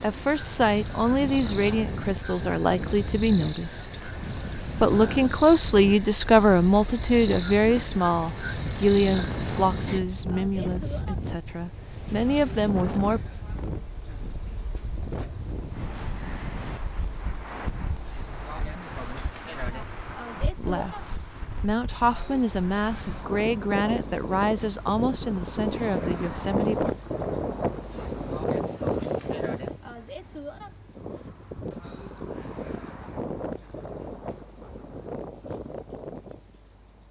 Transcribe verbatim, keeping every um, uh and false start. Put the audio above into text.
At first sight, only these radiant crystals are likely to be noticed. But looking closely, you discover a multitude of very small gilias, phloxes, mimulus, et cetera, many of them with more less. Mount Hoffman is a mass of gray granite that rises almost in the center of the Yosemite Park.